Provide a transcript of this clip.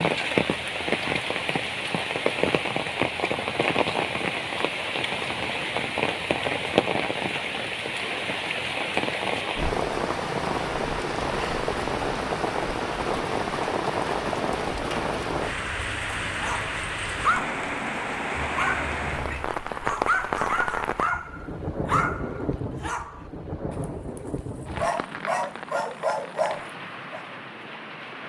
(no speech)